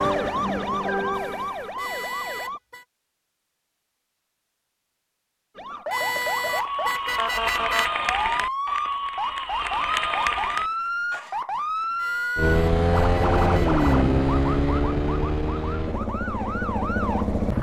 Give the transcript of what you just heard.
(no speech)